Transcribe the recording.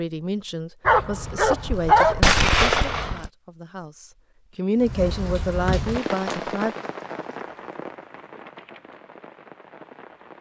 already mentioned, was situated in the professional part of the house. Communication with the library by a private